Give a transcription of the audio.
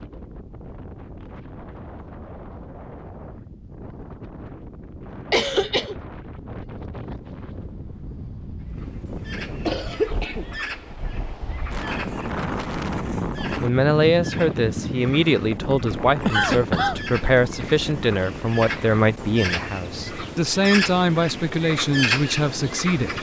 When Menelaus heard this, he immediately told his wife and servants to prepare sufficient dinner from what there might be in the house. At the same time, by speculations which have succeeded,